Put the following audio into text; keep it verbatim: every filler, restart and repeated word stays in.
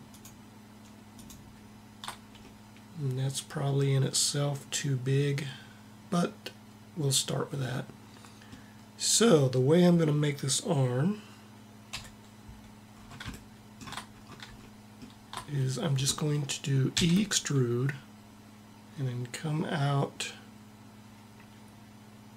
And that's probably in itself too big, but we'll start with that. So the way I'm going to make this arm is I'm just going to do E extrude and then come out